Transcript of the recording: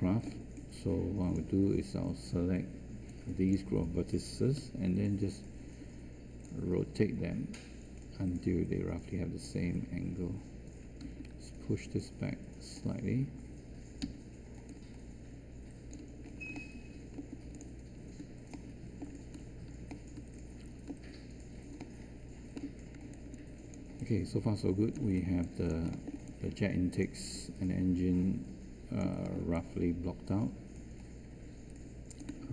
graph. So what we'll do is I'll select these group of vertices and then just rotate them until they roughly have the same angle. Let's push this back slightly. Okay, so far so good. We have the jet intakes and the engine roughly blocked out.